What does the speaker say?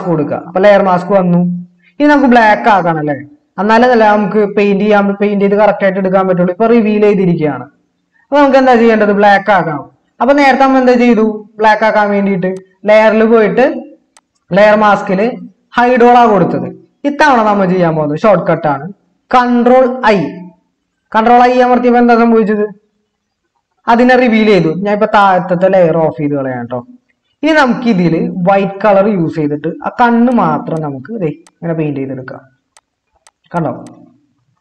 കൊടുക്കുക. അപ്പൊ layer mask വന്നു. ഇനി നമുക്ക് ബ്ലാക്ക് ആക്കണം അല്ലേ? എന്നാലല്ല നമുക്ക് പെയിന്റ് ചെയ്ത് കറക്റ്റ് ആയിട്ട് എടുക്കാൻ പറ്റുള്ളൂ. ഇപ്പൊ റിവീൽ ചെയ്തിരിക്കുകയാണ്. അപ്പൊ നമുക്ക് എന്താ ചെയ്യേണ്ടത്? ബ്ലാക്ക് ആക്കണം. അപ്പൊ നേരത്തെ നമ്മൾ എന്താ ചെയ്തു? ബ്ലാക്ക് ആക്കാൻ വേണ്ടിയിട്ട് ലെയറിൽ പോയിട്ട് ലെയർ മാസ്കില് ഹൈഡോളാ കൊടുത്തത്. ഇത്തവണ നമ്മൾ ചെയ്യാൻ പോകുന്നത് ഷോർട്ട് കട്ടാണ്. കൺട്രോൾ ഐ അമർത്തിയപ്പോ എന്താ സംഭവിച്ചത്? അതിനെ റിവീൽ ചെയ്തു. ഞാൻ ഇപ്പൊ താഴത്തെ ലെയർ ഓഫ് ചെയ്ത് കളയാം കേട്ടോ. ഇനി നമുക്ക് ഇതിൽ വൈറ്റ് കളർ യൂസ് ചെയ്തിട്ട് ആ കണ്ണ് മാത്രം നമുക്ക് ഇങ്ങനെ പെയിന്റ് ചെയ്തെടുക്കാം. കണ്ടോ?